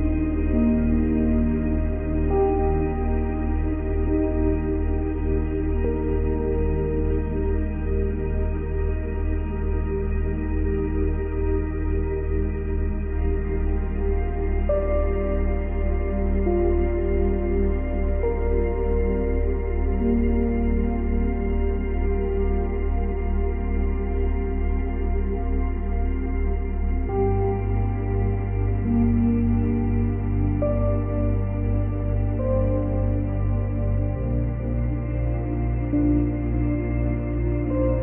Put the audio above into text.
(no speech)